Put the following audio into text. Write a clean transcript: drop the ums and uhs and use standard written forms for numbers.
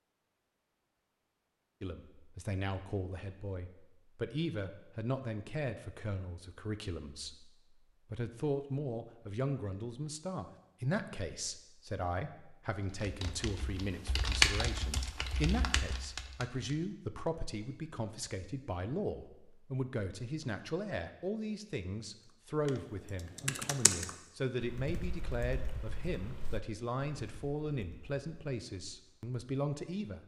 as they now call the head boy. But Eva had not then cared for kernels of curriculums, but had thought more of young Grundle's moustache. "In that case," said I, having taken 2 or 3 minutes for consideration, "in that case, I presume the property would be confiscated by law, and would go to his natural heir. All these things throve with him uncommonly, so that it may be declared of him that his lines had fallen in pleasant places, and must belong to Eva.